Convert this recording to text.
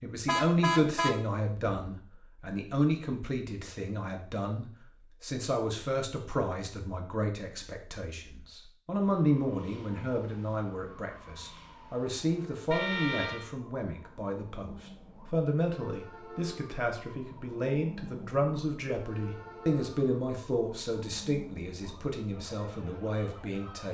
It was the only good thing I had done, and the only completed thing I had done since I was first apprised of my great expectations. On a Monday morning, when Herbert and I were at breakfast, I received the following letter from Wemmick by the post. Fundamentally, this catastrophe could be laid to the drums of jeopardy. Nothing has been in my thoughts so distinctly as his putting himself in the way of being taken.